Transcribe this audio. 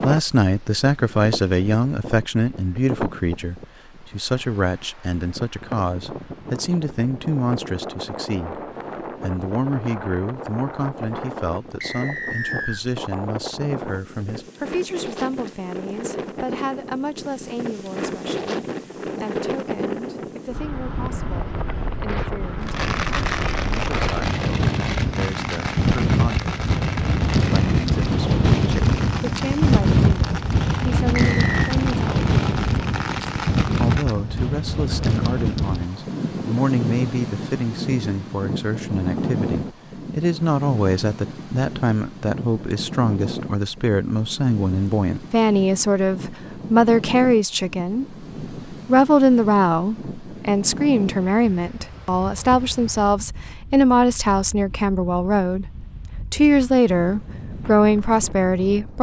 Last night the sacrifice of a young, affectionate, and beautiful creature to such a wretch and in such a cause had seemed a thing too monstrous to succeed; and the warmer he grew, the more confident he felt that some interposition must save her from his. Her features resembled Fanny's, but had a much less amiable expression, and betokened, if the thing were possible, an inferior intellect. On the other side, there is the pert confidence, by means of which if Fanny liked anyone, he suddenly would plainly tell her he liked Florence. Although to restless and ardent minds the morning may be the fitting season for exertion and activity, it is not always at that time that hope is strongest or the spirit most sanguine and buoyant. Fanny, a sort of Mother Carey's chicken, revelled in the row and screamed her merriment. All established themselves in a modest house near Camberwell Road. 2 years later, growing prosperity